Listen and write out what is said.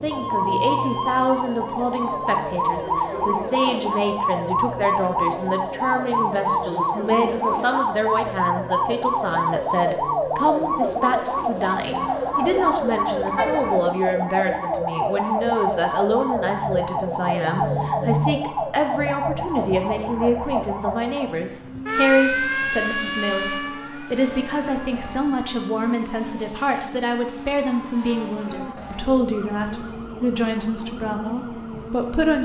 Think of the 80,000 applauding spectators, the sage matrons who took their daughters, and the charming vestals who made with the thumb of their white hands the fatal sign that said, "Come, dispatch the dying." He did not mention a syllable of your embarrassment to me when he knows that, alone and isolated as I am, I seek every opportunity of making the acquaintance of my neighbors. "Harry," said Mrs. Miller, "it is because I think so much of warm and sensitive hearts that I would spare them from being wounded." "I told you that," rejoined Mr. Brownlow. "But put on